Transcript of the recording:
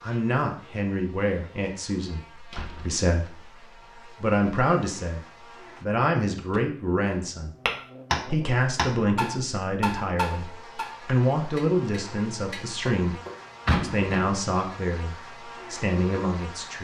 "I'm not Henry Ware, Aunt Susan," he said, "but I'm proud to say that I'm his great-grandson." He cast the blankets aside entirely and walked a little distance up the stream, which they now saw clearly, standing among its trees.